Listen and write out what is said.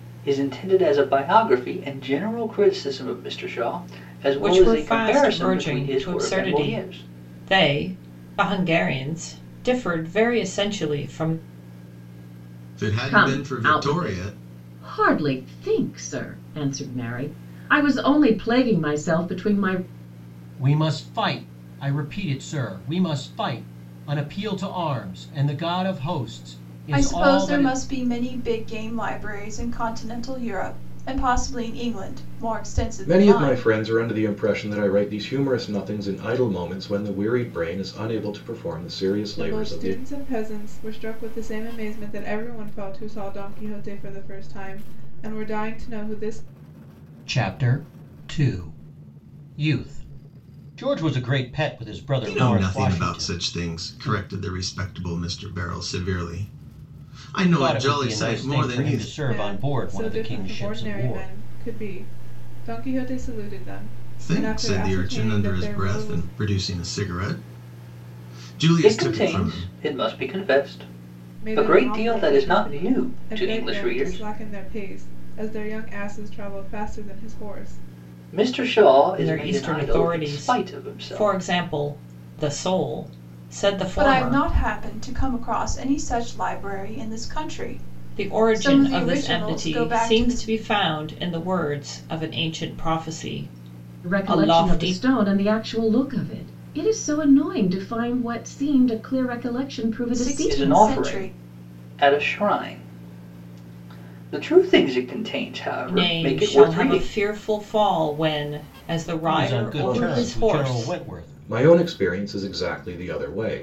is intended as a biography and general criticism of Mr. Shaw, as well as a comparison between his work and Moliere's. They, the Hungarians, differed very essentially from... If it hadn't been for Victoria... Hardly think, sir, answered Mary. I was only plaguing myself between my... We must fight. I repeat it, sir. We must fight. An appeal to arms, and the God of hosts is I suppose there must be many big game libraries in continental Europe, and possibly in England, more extensive than mine. Many of my friends are under the impression that I write these humorous nothings in idle moments when the wearied brain is unable to perform the serious labors of the... Students and peasants were struck with the same amazement that everyone felt who saw Don Quixote for the first time, and were dying to know who this... Chapter 2. Youth. George was a great pet with his brother Lawrence Washington. I know nothing about such things, corrected the respectable Mr. Barrel severely. I know a jolly sight more than you. To serve on board one of the king's ships of war. Could be. Don Quixote saluted them. Think, said the urchin under his breath and producing a cigarette. Julius took it from him. It must be confessed, a great deal that is not new to English readers. Slacken their pace, as their young asses traveled faster than his horse. Mr. Shaw is made Eastern authorities, in spite of himself. For example, the Soul, said the former. But I have not happened to come across any such library in this country. The origin of this enmity seems to be found in the words of an ancient prophecy. The recollection of the stone and the actual look of it. It is so annoying to find what seemed a clear recollection prove a deceit. Is an offering at a shrine. The true things it contains, however, make it worth reading. A fearful fall when, as the rider over his horse... My own experience is exactly the other way.